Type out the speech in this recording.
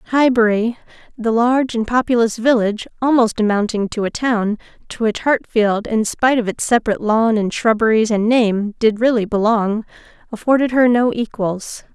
Highbury, the large and populous village, almost amounting to a town, to which Hartfield, in spite of its separate lawn and shrubberies and name, did really belong, afforded her no equals.